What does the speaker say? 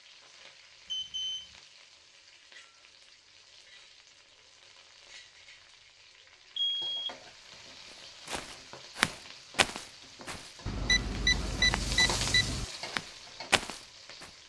(no speech)